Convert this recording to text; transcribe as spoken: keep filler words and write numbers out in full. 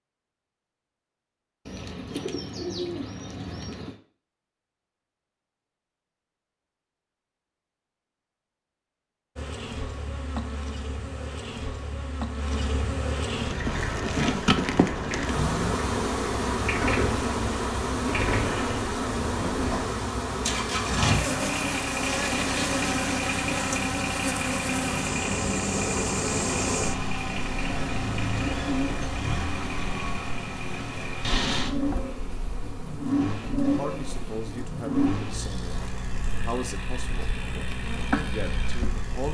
Hardly supposed you to have a look at someone. How is it possible? Yet, to